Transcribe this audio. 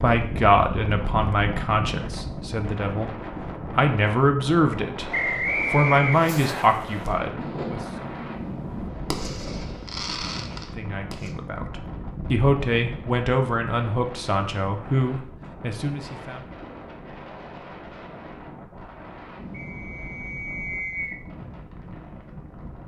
"By God and upon my conscience," said the devil, "I never observed it, for my mind is occupied with the thing I came about." Quixote went over and unhooked Sancho, who, as soon as he found...